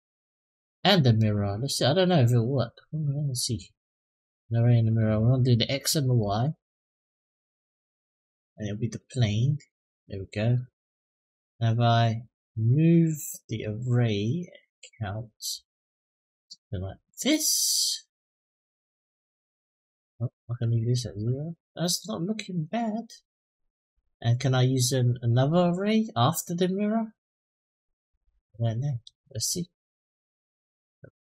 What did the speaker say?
And the mirror. Let's see. I don't know if it'll work. Let's see. No ray in the mirror. We're going to do the X and the Y. And it'll be the plane. There we go. And if I move the array count like this. Oh, I can leave this at 0. That's not looking bad. And can I use another array after the mirror? I don't know. Let's see.